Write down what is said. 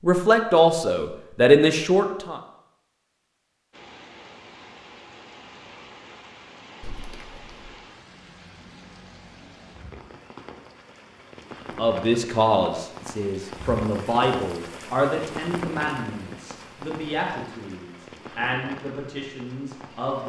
Reflect also that in this short time, of this cause, it says, from the Bible are the 10 Commandments, the Beatitudes, and the petitions of